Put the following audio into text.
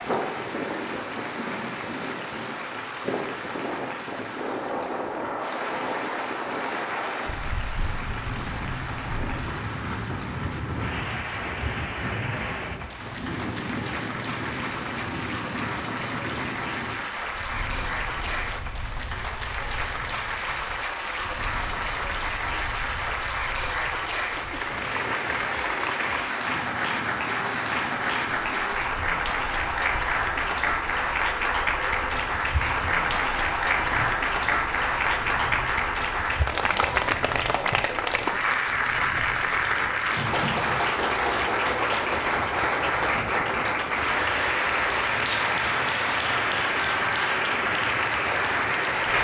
(no speech)